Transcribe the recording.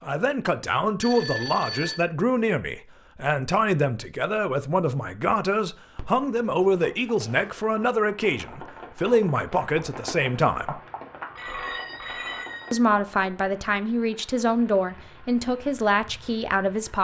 I then cut down 2 of the largest that grew near me, and tied them together with one of my garters, hung them over the eagle's neck for another occasion, filling my pockets at the same time. Was modified by the time he reached his own door and took his latch key out of his pocket.